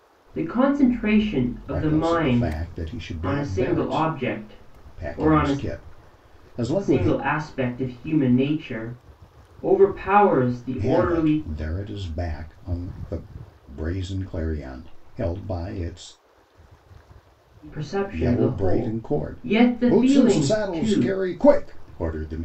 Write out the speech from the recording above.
The concentration of the mind on a single object or on a single aspect of human nature overpowers the orderly... There it is back on the brazen clarion, held by its perception yellow braid and cord. Yet the feelings, too, scary, quick, ordered the